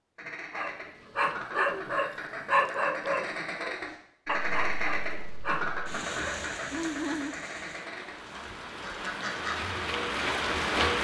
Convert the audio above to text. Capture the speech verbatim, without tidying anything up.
(no speech)